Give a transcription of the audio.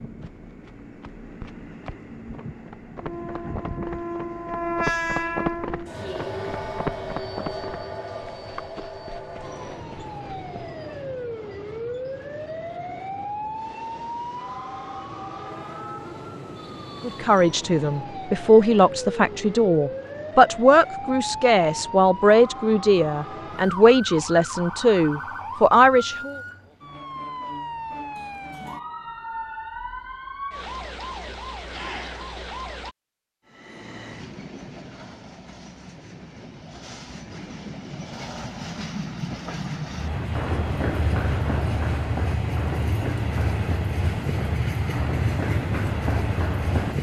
Good courage to them before he locked the factory door. But work grew scarce while bread grew dear, and wages lessened too, for Irish